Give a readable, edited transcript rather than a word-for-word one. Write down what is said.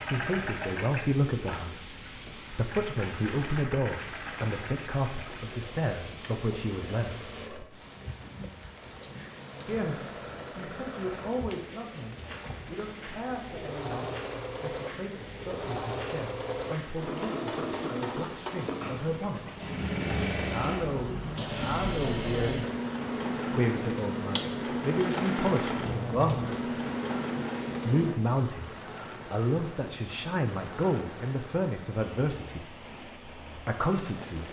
Completely wealthy look-at-down. The footman who opened the door and the thick carpets of the stairs up which he was led. Yes, you said you would always love me. You don't care for anyone. As the trace struck me to the chair and pulled the root of the black strings of her bonnet. I know, dear, quavered the old man, vigorously polishing his glasses. Move mountains. A love that should shine like gold in the furnace of adversity. A constancy